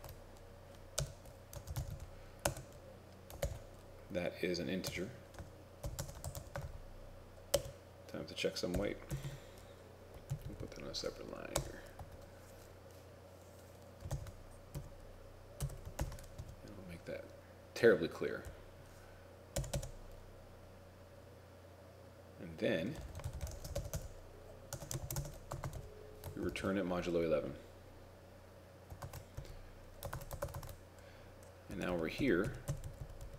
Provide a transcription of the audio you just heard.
That is an integer. Time to check some weight. I'll put that on a separate line here. And we'll make that terribly clear. And then we return it modulo 11. And now we're here.